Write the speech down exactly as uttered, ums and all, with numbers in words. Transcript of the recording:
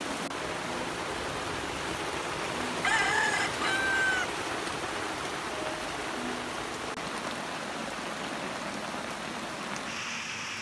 (no speech)